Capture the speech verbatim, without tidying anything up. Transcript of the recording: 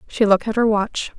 She looked at her watch.